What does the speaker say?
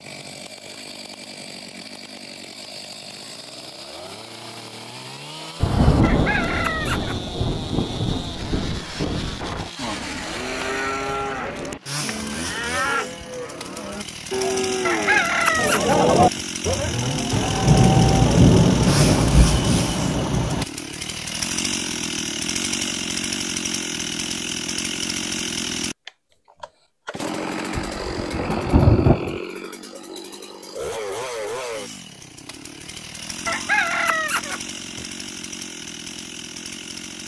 (no speech)